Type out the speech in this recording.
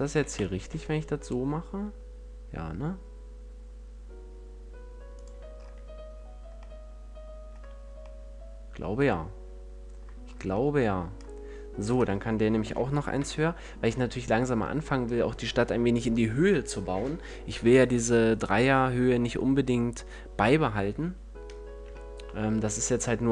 Das jetzt hier richtig, wenn ich das so mache? Ja, ne? Ich glaube ja. Ich glaube ja. So, dann kann der nämlich auch noch eins höher, weil ich natürlich langsamer anfangen will, auch die Stadt ein wenig in die Höhe zu bauen. Ich will ja diese Dreierhöhe nicht unbedingt beibehalten. Das ist jetzt halt nur